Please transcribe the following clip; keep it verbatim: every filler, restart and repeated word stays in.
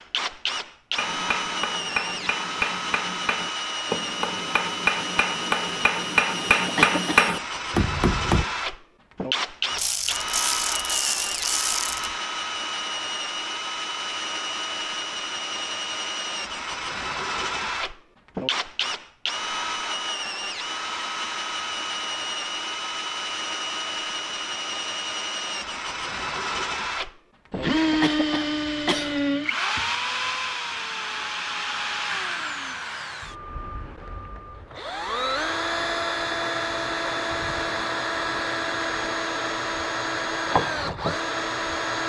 (no speech)